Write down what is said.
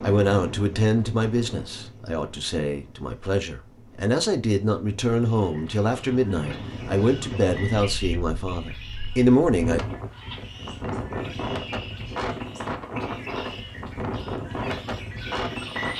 I went out to attend to my business, I ought to say, to my pleasure. And as I did not return home till after midnight, I went to bed without seeing my father. In the morning,